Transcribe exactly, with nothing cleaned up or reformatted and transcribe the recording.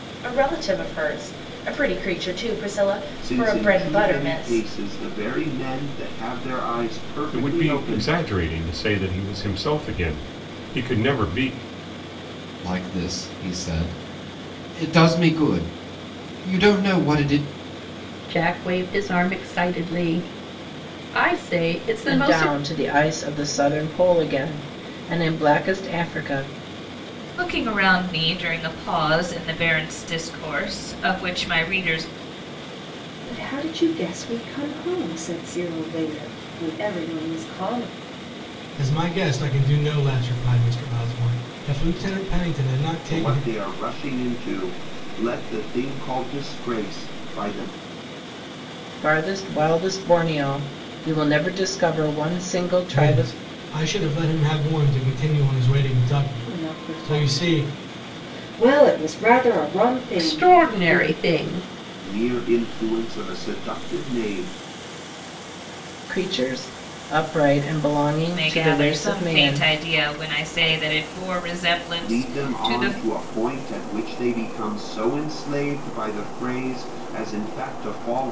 A relative of hers. A pretty creature, too, Priscilla, Since for a bread and butter miss. Cases, the very men that have their eyes perfectly It would be open. exaggerating to say that he was himself again. He could never be. Like this, he said. It does me good. You don't know what it is. Jack waved his arm excitedly. I say it's the and most... down to the ice of the southern pole again, and in blackest Africa. Looking around me during a pause in the Baron's discourse, of which my readers... But how did you guess we'd come home, said Cyril later, when everyone was calling? As my guest, I can do no less, replied Mister Osborne. If Lieutenant Pennington had not taken... What they are rushing into, let the thing called disgrace by them. Farthest, wildest Borneo, you will never discover one single tribe yes. of... I should have let him have warning to continue on his way to Kentucky. So you see... Well, it was rather a rum thing. Extraordinary thing. Mere influence of a seductive name. Creatures, upright and belonging May to the race of man. Faint idea when I say that it bore resemblance Lead them to on the... to a point at which they become so enslaved by the phrase as in fact to fall